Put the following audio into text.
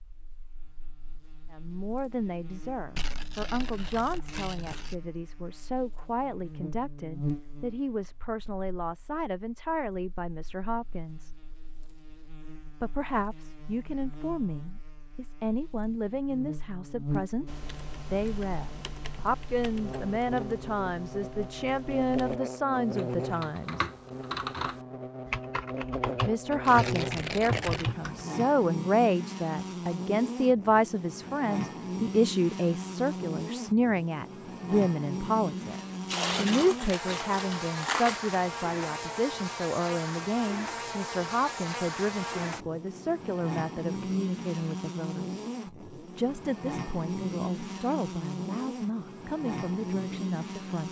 them more than they deserved. Her Uncle John's telling activities were so quietly conducted that he was personally lost sight of entirely by Mr. Hopkins. But perhaps you can inform me, is anyone living in this house at present? They read, Hopkins, the man of the times, is the champion of the signs of the times. Mr. Hopkins had therefore become so enraged that, against the advice of his friends, he issued a circular sneering at women in politics. The newspapers having been subsidized by the opposition so early in the game, Mr. Hopkins had driven to employ the circular method of communicating with the voters. Just at this point, they were all startled by a loud knock coming from the direction of the front